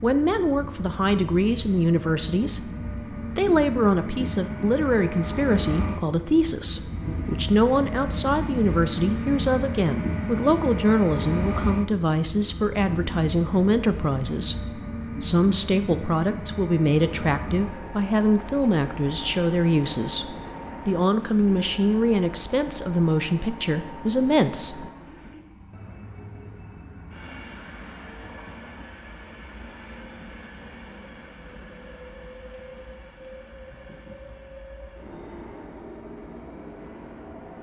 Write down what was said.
When men work for the high degrees in the universities, they labor on a piece of literary conspiracy called a thesis, which no one outside the university hears of again. With local journalism will come devices for advertising home enterprises. Some staple products will be made attractive by having film actors show their uses. The oncoming machinery and expense of the motion picture is immense.